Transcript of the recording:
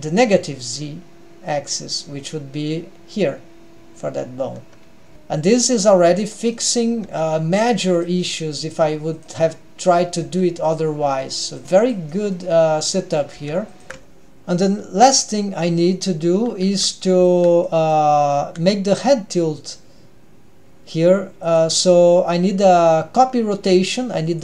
the negative z-axis, which would be here for that bone. And this is already fixing major issues if I would have tried to do it otherwise. So very good setup here. And the last thing I need to do is to make the head tilt here. So I need a copy rotation, I need